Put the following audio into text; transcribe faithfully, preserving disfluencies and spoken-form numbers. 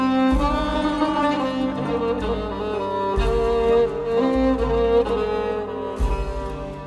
(no speech)